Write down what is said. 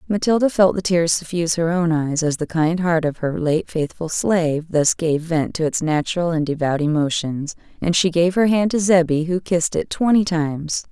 Matilda felt the tears suffuse her own eyes as the kind heart of her late faithful slave thus gave vent to its natural and devout emotions, and she gave her hand to Zebby, who kissed it 20 times.